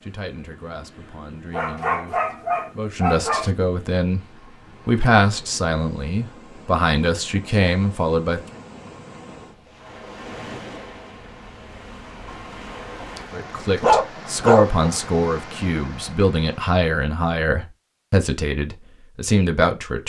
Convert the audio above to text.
She tightened her grasp upon Dreaming Youth, motioned us to go within. We passed silently. Behind us she came, followed by... It clicked, score upon score of cubes, building it higher and higher. Hesitated. It seemed about to return.